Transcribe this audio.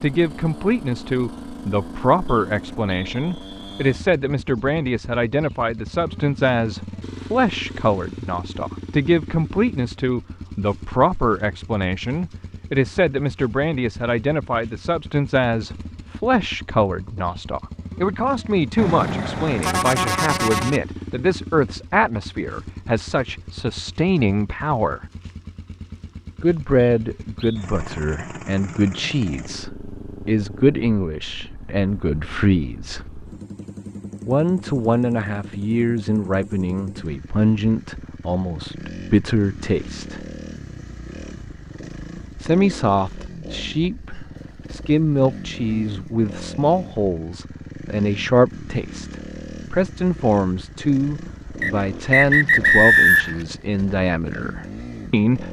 To give completeness to the proper explanation, it is said that Mr. Brandeis had identified the substance as flesh-colored nostoc. To give completeness to the proper explanation, it is said that Mr. Brandeis had identified the substance as flesh-colored nostoc. It would cost me too much explaining if I should have to admit that this Earth's atmosphere has such sustaining power. Good bread, good butter, and good cheese is good English and good freeze. 1 to 1.5 years in ripening to a pungent, almost bitter taste. Semi-soft, sheep, skim milk cheese with small holes and a sharp taste. Preston forms 2 by 10 to 12 inches in diameter.